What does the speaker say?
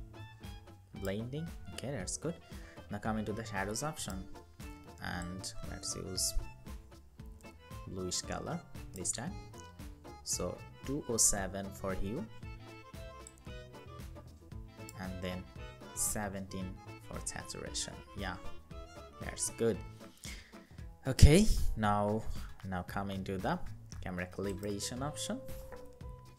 blending. Okay, that's good. Now coming to the shadows option, and let's use bluish color this time. So 207 for hue, and then 17 for saturation. Yeah, that's good. Okay, now coming to the camera calibration option.